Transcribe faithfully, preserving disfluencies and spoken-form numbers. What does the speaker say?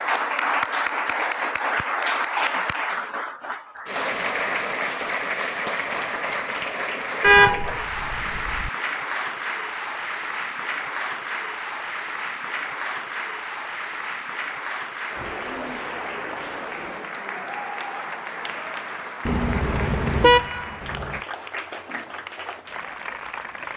(no speech)